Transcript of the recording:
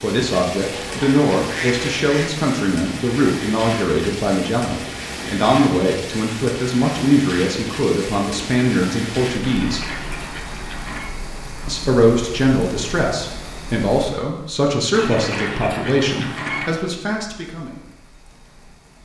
For this object, the Nore was to show his countrymen the route inaugurated by Magellan, and on the way to inflict as much injury as he could upon the Spaniards and Portuguese. This aroused general distress, and also such a surplus of the population as was fast becoming